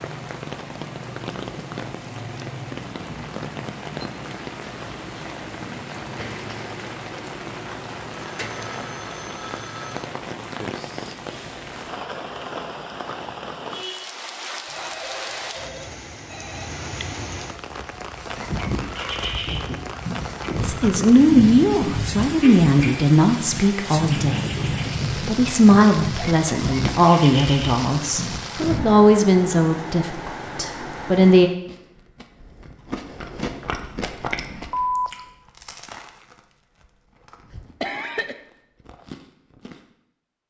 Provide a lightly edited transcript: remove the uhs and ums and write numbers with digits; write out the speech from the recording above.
This is New York, Father Meandry did not speak all day, but he smiled pleasantly to all the other dolls, who had always been so difficult. But in the